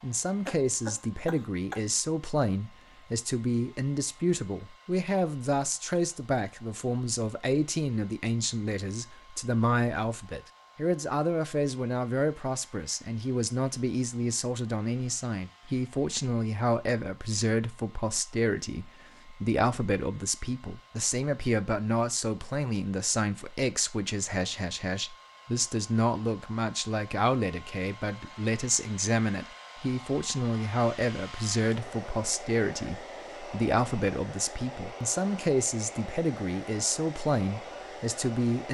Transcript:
In some cases, the pedigree is so plain as to be indisputable. We have thus traced back the forms of 18 of the ancient letters to the Maya alphabet. Herod's other affairs were now very prosperous, and he was not to be easily assaulted on any side. He fortunately, however, preserved for posterity the alphabet of this people. The same appear, but not so plainly, in the sign for X, which is ###. This does not look much like our letter K, but let us examine it. He fortunately, however, preserved for posterity the alphabet of this people. In some cases, the pedigree is so plain as to be